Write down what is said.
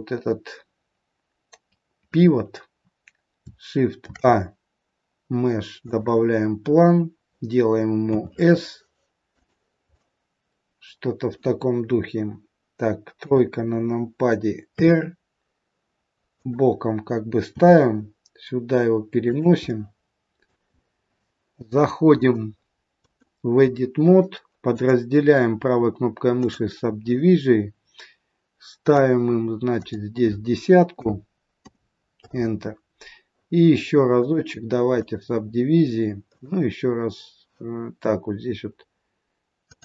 вот этот пивот, Shift-A, Mesh, добавляем план, делаем ему S, что-то в таком духе. Так, тройка на нампаде R, боком как бы ставим, сюда его переносим, заходим в Edit Mode, подразделяем правой кнопкой мыши Subdivision, ставим им, значит, здесь 10, Enter. И еще разочек давайте в Subdivision, ну еще раз, так вот здесь вот